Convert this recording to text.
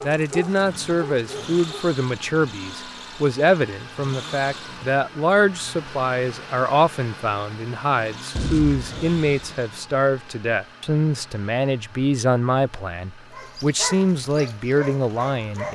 That it did not serve as food for the mature bees was evident from the fact that large supplies are often found in hives whose inmates have starved to death. To manage bees on my plan, which seems like bearding a lion